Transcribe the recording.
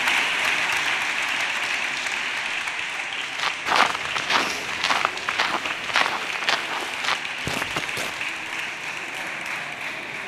(no speech)